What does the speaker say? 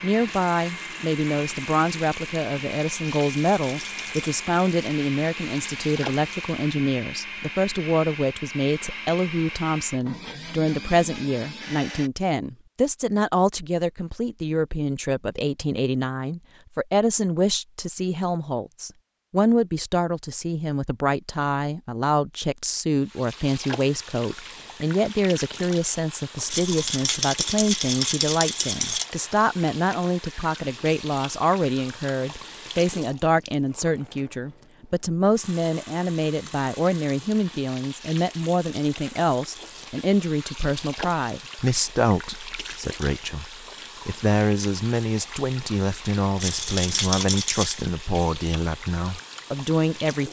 Nearby may be noticed a bronze replica of the Edison Gold Medal, which was founded in the American Institute of Electrical Engineers, the first award of which was made to Elihu Thomson during the present year, 1910. This did not altogether complete the European trip of 1889, for Edison wished to see Helmholtz. One would be startled to see him with a bright tie, a loud checked suit, or a fancy waistcoat, and yet there is a curious sense of fastidiousness about the plain things he delights in. To stop meant not only to pocket a great loss already incurred, facing a dark and uncertain future, but to most men animated by ordinary human feelings, it meant more than anything else, an injury to personal pride. "Misdoubt," said Rachel, "if there is as many as 20 left in all this place who have any trust in the poor dear lad now." Of doing everything.